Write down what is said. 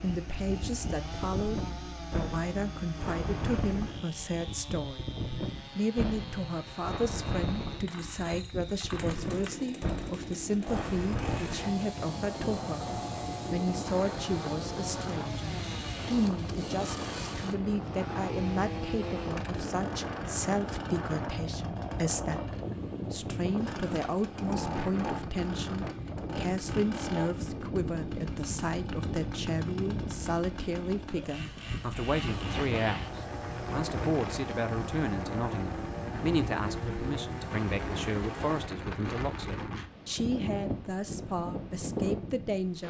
In the pages that followed, the writer confided to him her sad story, leaving it to her father's friend to decide whether she was worthy of the sympathy which he had offered to her when he thought she was a stranger. Do me the justice to believe that I am not capable of such self-degradation as that. Strained to their utmost point of tension, Catherine's nerves quivered at the sight of that shadowy, solitary figure. After waiting for 3 hours, Master Ford set about a return into Nottingham, meaning to ask for permission to bring back the Sherwood Foresters with him to Locksley. She had thus far escaped the danger